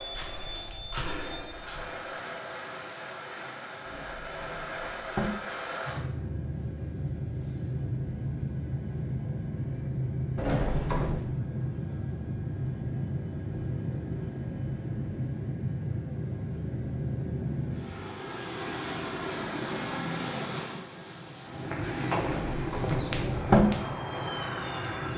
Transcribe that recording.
(no speech)